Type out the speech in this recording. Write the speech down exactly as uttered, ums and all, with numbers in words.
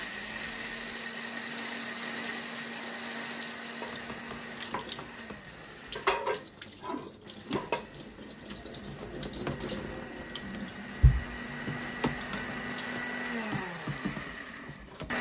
(no speech)